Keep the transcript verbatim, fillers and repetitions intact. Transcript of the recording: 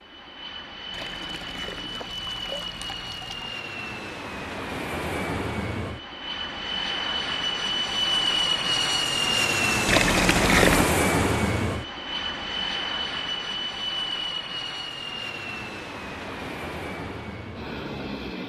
(no speech)